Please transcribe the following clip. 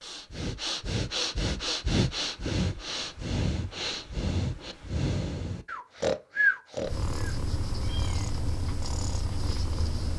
(no speech)